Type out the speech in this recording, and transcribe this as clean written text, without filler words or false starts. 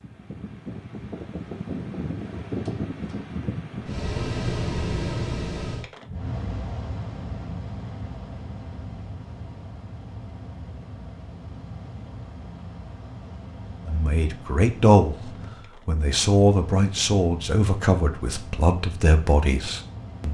Made great dole when they saw the bright swords overcovered with blood of their bodies.